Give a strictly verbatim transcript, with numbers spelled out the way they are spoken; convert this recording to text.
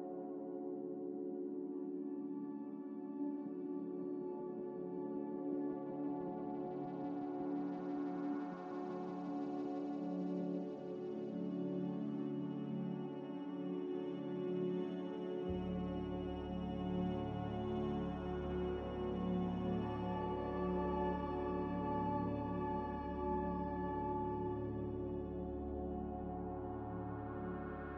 (no speech)